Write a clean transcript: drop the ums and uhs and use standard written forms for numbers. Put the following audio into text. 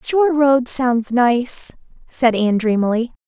Shore Road sounds nice, said Anne dreamily.